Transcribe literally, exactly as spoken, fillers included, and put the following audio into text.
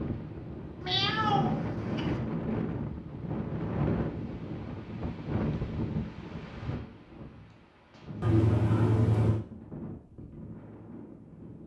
(no speech)